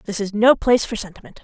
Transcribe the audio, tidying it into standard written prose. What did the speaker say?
This is no place for sentiment.